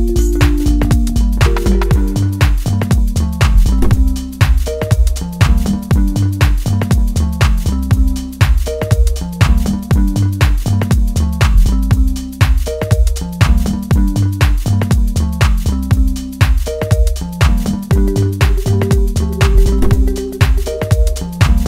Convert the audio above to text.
(no speech)